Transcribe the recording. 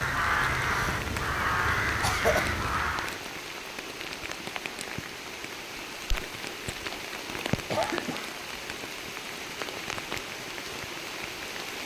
(no speech)